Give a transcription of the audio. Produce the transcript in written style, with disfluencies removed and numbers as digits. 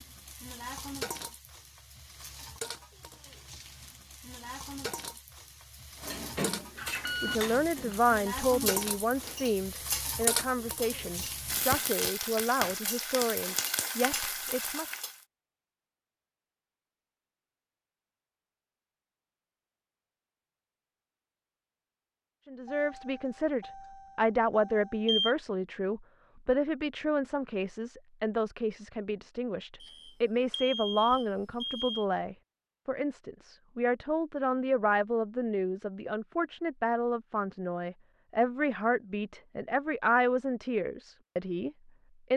The learned divine told me he once seemed, in a conversation, jocularly to allow to historians, yet it must deserves to be considered. I doubt whether it be universally true, but if it be true in some cases, and those cases can be distinguished, it may save a long and uncomfortable delay. For instance, we are told that on the arrival of the news of the unfortunate Battle of Fontenoy, every heart beat and every eye was in tears, said he.